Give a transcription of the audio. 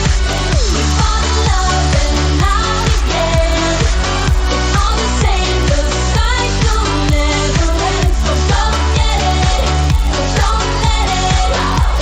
(no speech)